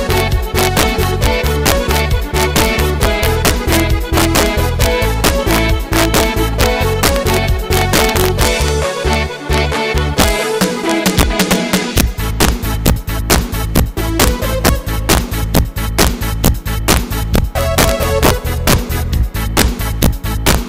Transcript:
(no speech)